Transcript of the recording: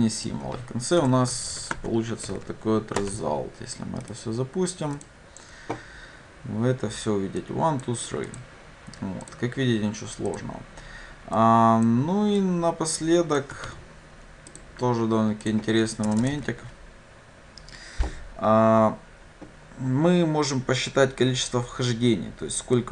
символа. В конце у нас получится вот такой вот result. Если мы это все запустим, вы это все увидите. 1, 2, 3. Вот. Как видите, ничего сложного. Ну и напоследок, тоже довольно-таки интересный моментик. Мы можем посчитать количество вхождений, то есть сколько